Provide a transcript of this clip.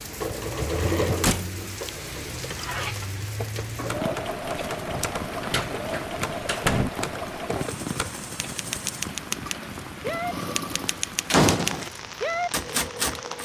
(no speech)